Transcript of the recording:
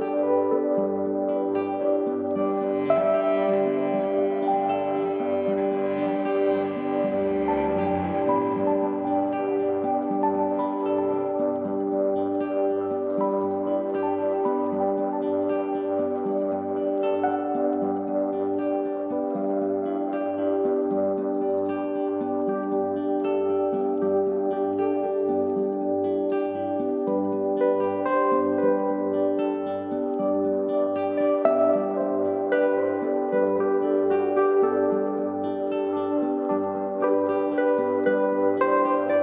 (no speech)